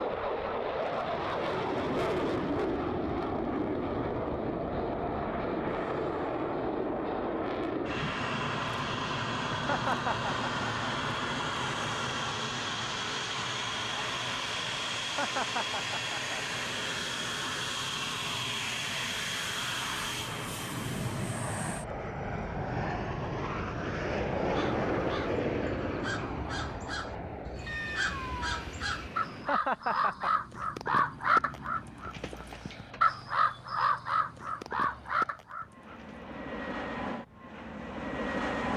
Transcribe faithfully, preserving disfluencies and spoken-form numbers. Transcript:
(no speech)